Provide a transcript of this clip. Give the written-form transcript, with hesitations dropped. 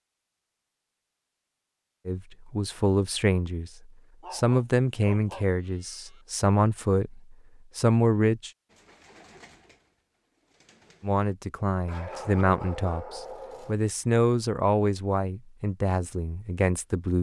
Was full of strangers. Some of them came in carriages, some on foot, some were rich, wanted to climb to the mountain tops, where the snows are always white and dazzling against the blue